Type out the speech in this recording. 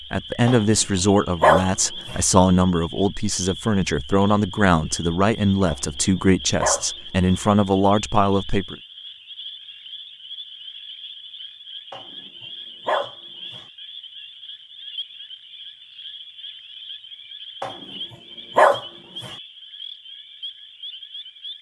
At the end of this resort of rats, I saw a number of old pieces of furniture thrown on the ground to the right and left of 2 great chests, and in front of a large pile of paper.